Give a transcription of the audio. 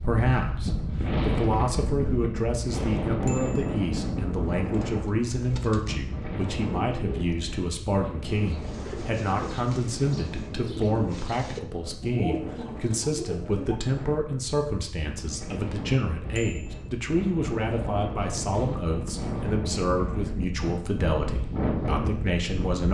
Perhaps the philosopher who addresses the Emperor of the East in the language of reason and virtue, which he might have used to a Spartan king, had not condescended to form a practicable scheme consistent with the temper and circumstances of a degenerate age. The treaty was ratified by solemn oaths and observed with mutual fidelity. Gothic nation was an